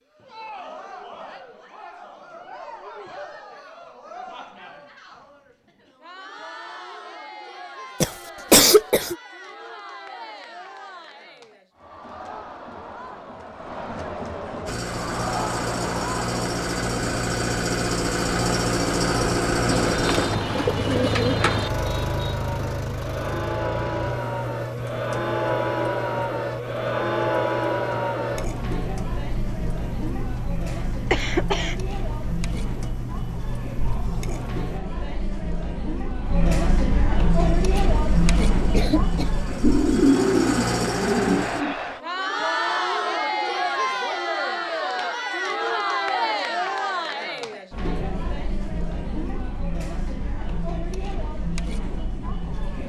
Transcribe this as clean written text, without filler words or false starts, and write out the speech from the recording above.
(no speech)